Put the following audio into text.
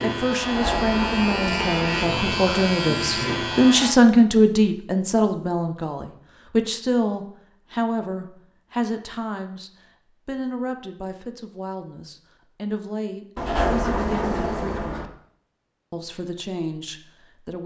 At first she was frank and melancholy about her alternatives, then she sunk into a deep and settled melancholy, which still, however, has at times been interrupted by fits of wildness, and of late these have become more frequent. For the change that